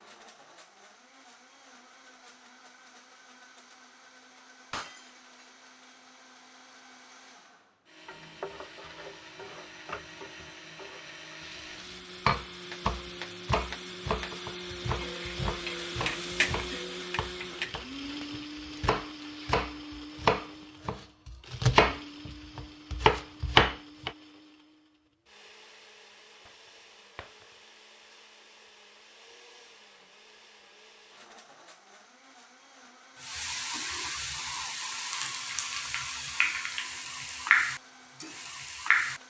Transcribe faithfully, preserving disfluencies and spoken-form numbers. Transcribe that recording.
(no speech)